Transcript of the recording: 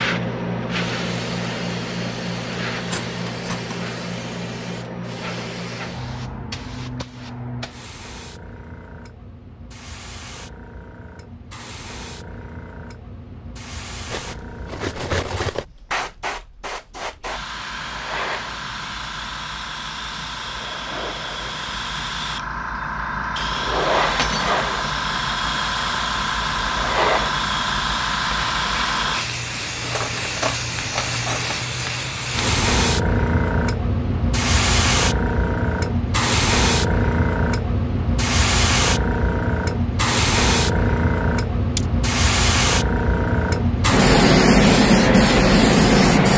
(no speech)